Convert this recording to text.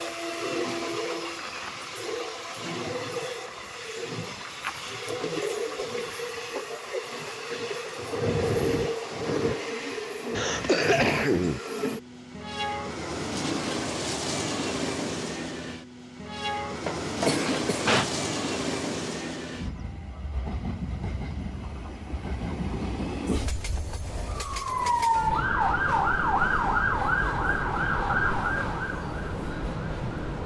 (no speech)